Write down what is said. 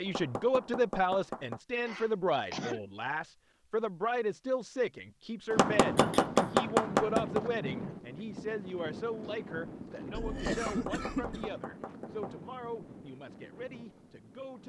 You should go up to the palace and stand for the bride, old lass, for the bride is still sick and keeps her bed. He won't put off the wedding, and he says you are so like her that no one can tell one from the other. So tomorrow you must get ready to go to